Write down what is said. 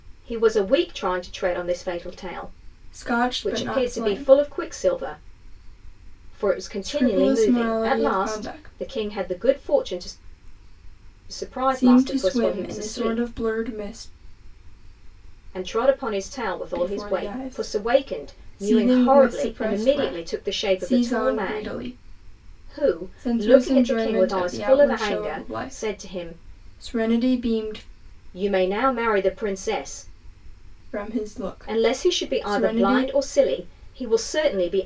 He was a week trying to tread on this fatal tail, which appeared to be full of quicksilver, for it was continually moving. At last, the king had the good fortune to surprise Master Puss when he was asleep, sort of blurred mist, and trod upon his tail with all his weight. Puss awakened, mewing horribly, and immediately took the shape of a tall man, who, looking at the king with eyes full of anger, said to him, Serenity beamed. You may now marry the princess. From his look, unless he should be either blind or silly, he will certainly be